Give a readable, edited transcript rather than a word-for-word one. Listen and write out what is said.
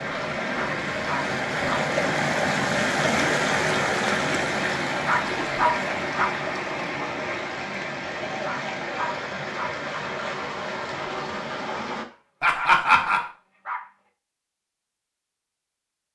(no speech)